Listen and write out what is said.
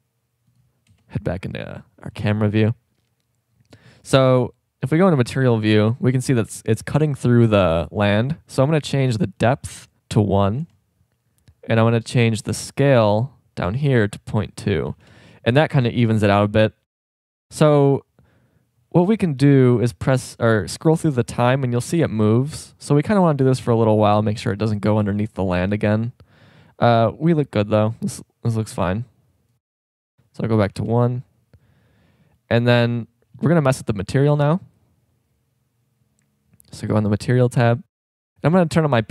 head back into our camera view. So if we go into material view, we can see that it's cutting through the land. So I'm going to change the depth to 1, and I'm going to change the scale down here to 0.2, and that kind of evens it out a bit. So what we can do is press or scroll through the time, and you'll see it moves. So we kind of want to do this for a little while, make sure it doesn't go underneath the land again. We look good though. This looks fine. So I'll go back to 1, and then we're going to mess with the material now. So go on the material tab. I'm going to turn on my